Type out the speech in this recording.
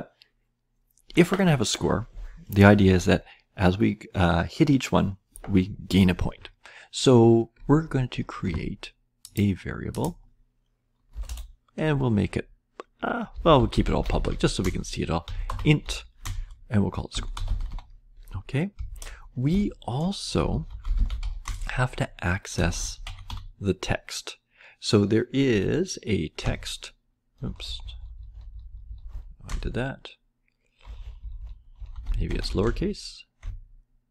if we're going to have a score, the idea is that as we hit each one, we gain a point. So we're going to create a variable, and we'll make it, well, we'll keep it all public just so we can see it all. Int, and we'll call it score. Okay. We also have to access the text. So there is a text. Oops. I did that. Maybe it's lowercase.